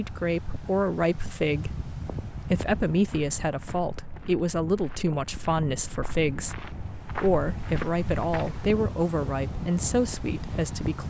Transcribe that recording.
grape or a ripe fig. If Epimetheus had a fault, it was a little too much fondness for figs, or, if ripe at all, they were overripe and so sweet as to be